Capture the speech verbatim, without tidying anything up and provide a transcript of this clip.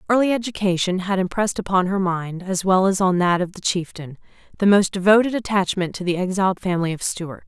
Early education had impressed upon her mind, as well as on that of the chieftain, the most devoted attachment to the exiled family of Stuart.